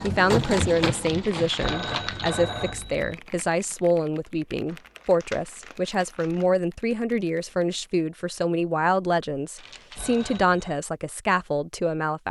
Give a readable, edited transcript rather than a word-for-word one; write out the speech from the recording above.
He found the prisoner in the same position, as if fixed there, his eyes swollen with weeping. Fortress, which has for more than 300 years furnished food for so many wild legends, seemed to Dantes like a scaffold to a malefactor.